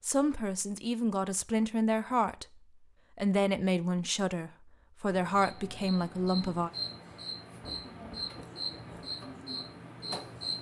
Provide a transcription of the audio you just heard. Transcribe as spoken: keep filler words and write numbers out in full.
Some persons even got a splinter in their heart, and then it made one shudder, for their heart became like a lump of iron.